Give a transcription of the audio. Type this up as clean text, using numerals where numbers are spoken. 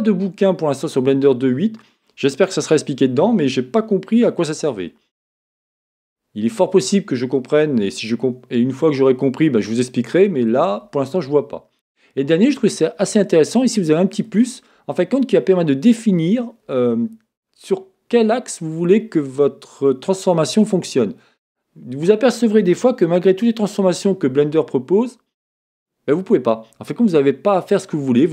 de bouquin pour l'instant sur Blender 2.8. J'espère que ça sera expliqué dedans, mais j'ai pas compris à quoi ça servait. Il est fort possible que je comprenne, et une fois que j'aurai compris, je vous expliquerai, mais là, pour l'instant, je ne vois pas. Et le dernier, je trouvais ça assez intéressant. Ici, vous avez un petit plus, en fin de compte, qui va permettre de définir sur quel axe vous voulez que votre transformation fonctionne. Vous apercevrez des fois que malgré toutes les transformations que Blender propose, vous ne pouvez pas. En fin de compte, vous n'avez pas à faire ce que vous voulez.